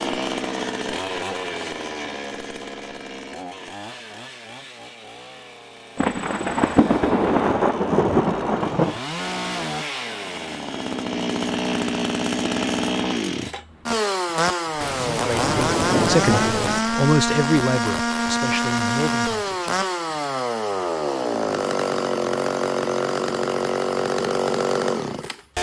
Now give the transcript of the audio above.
Secondly, almost every labourer, especially in the northern